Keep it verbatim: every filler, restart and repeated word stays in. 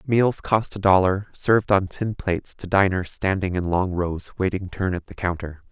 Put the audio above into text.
Meals cost a dollar, served on tin plates to diners standing in long rows waiting turn at the counter.